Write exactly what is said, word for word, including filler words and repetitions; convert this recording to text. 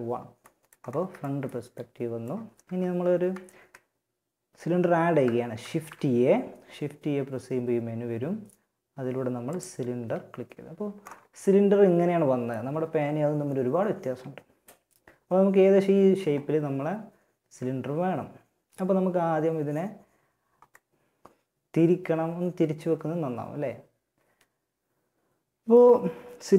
one. അപ്പോൾ front perspective വന്നു. ഇനി നമ്മളൊരു സിലിണ്ടർ ആഡ് ചെയ്യുകയാണ്. Shift A shift A press ചെയ്യുമ്പോൾ ഈ മെനു വരും. അതിലൂടെ നമ്മൾ സിലിണ്ടർ ക്ലിക്ക് ചെയ്തു. അപ്പോൾ സിലിണ്ടർ ഇങ്ങനെയാണ് വന്നത്. നമ്മുടെ പേനയും അതും തമ്മിൽ ഒരുപാട് വ്യത്യാസമുണ്ട്. അപ്പോൾ നമുക്ക് ഏകദേശം ഈ ഷേപ്പിൽ നമ്മളെ സിലിണ്ടർ വേണം. അപ്പോൾ നമുക്ക് ആദ്യം ഇതിനെ തിരിക്കണം. ഒന്ന് തിരിച്ചു വെക്കുന്നത് നന്നാവും അല്ലേ. അപ്പോൾ